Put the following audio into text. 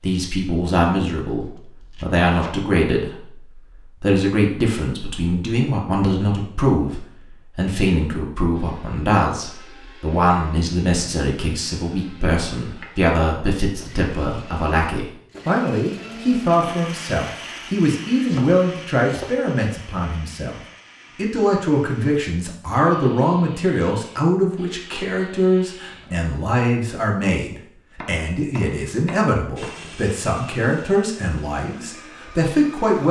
These peoples are miserable, but they are not degraded. There is a great difference between doing what one does not approve and feigning to approve what one does. The one is the necessary case of a weak person, the other befits the temper of a lackey. Finally, he thought for himself. He was even willing to try experiments upon himself. Intellectual convictions are the raw materials out of which characters and lives are made. And it is inevitable that some characters and lives that fit quite well